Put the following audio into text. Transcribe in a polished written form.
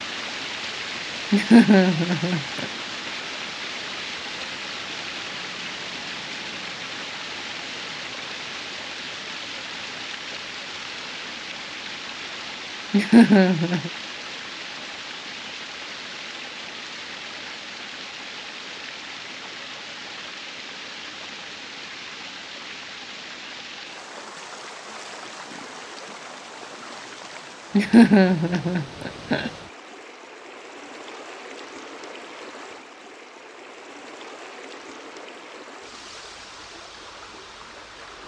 (no speech)